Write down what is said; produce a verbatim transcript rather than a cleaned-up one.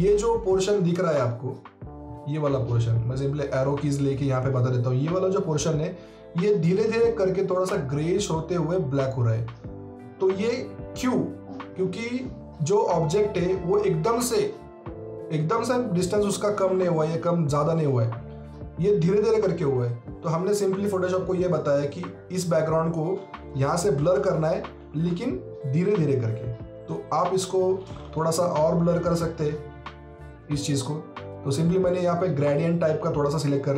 ये जो पोर्शन दिख रहा है आपको, ये वाला पोर्शन, मैं सिंपली एरो कीज लेके यहाँ पे बता देता हूँ। ये वाला जो पोर्शन है ये धीरे धीरे करके थोड़ा सा ग्रेइश होते हुए ब्लैक हो रहा है। तो ये क्यों? क्योंकि जो ऑब्जेक्ट है वो एकदम से एकदम से डिस्टेंस उसका कम नहीं हुआ है, कम ज़्यादा नहीं हुआ है, ये धीरे धीरे करके हुआ है। तो हमने सिंपली फोटोशॉप को ये बताया कि इस बैकग्राउंड को यहाँ से ब्लर करना है, लेकिन धीरे धीरे करके। तो आप इसको थोड़ा सा और ब्लर कर सकते हैं इस चीज़ को। तो सिंपली मैंने यहाँ पे ग्रेडियंट टाइप का थोड़ा सा सिलेक्ट कर